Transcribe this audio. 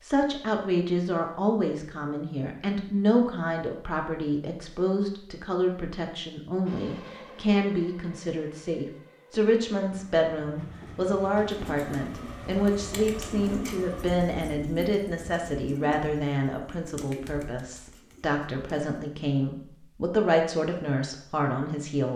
Such outrages are always common here, and no kind of property exposed to colored protection only can be considered safe. Sir Richmond's bedroom was a large apartment in which sleep seemed to have been an admitted necessity rather than a principal purpose. Doctor presently came, with the right sort of nurse hard on his heels.